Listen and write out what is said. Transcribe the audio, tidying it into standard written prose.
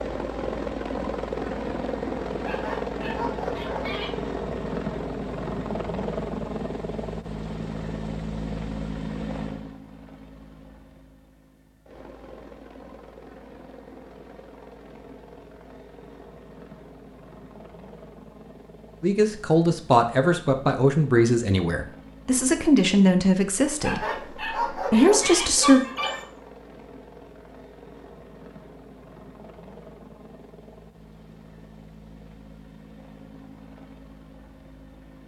Weakest, coldest spot ever swept by ocean breezes anywhere. This is a condition known to have existed. And here's just a